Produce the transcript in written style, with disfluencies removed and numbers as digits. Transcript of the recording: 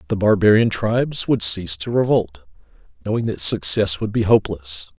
The barbarian tribes would cease to revolt, knowing that success would be hopeless.